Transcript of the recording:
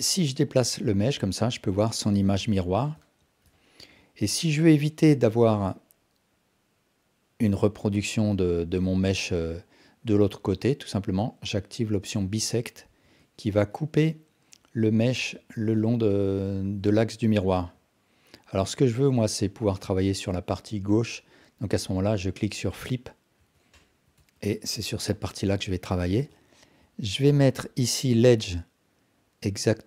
si je déplace le mesh comme ça, je peux voir son image miroir. Et si je veux éviter d'avoir une reproduction de mon mesh de l'autre côté, tout simplement, j'active l'option Bisect qui va couper le mesh le long de l'axe du miroir. Alors ce que je veux, moi, c'est pouvoir travailler sur la partie gauche. Donc à ce moment-là, je clique sur Flip. Et c'est sur cette partie-là que je vais travailler. Je vais mettre ici l'edge exact